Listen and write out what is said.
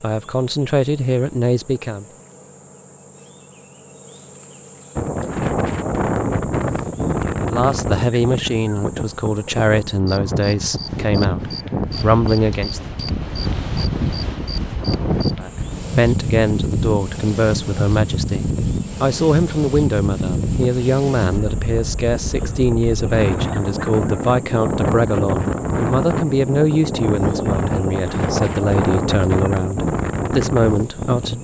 I have concentrated here at Naseby Camp. At last the heavy machine, which was called a chariot in those days, came out, rumbling against them. Bent again to the door to converse with Her Majesty. I saw him from the window, madame. He is a young man that appears scarce 16 years of age, and is called the Viscount de Bragelonne. Your mother can be of no use to you in this world, Henrietta, said the lady, turning around. At this moment, our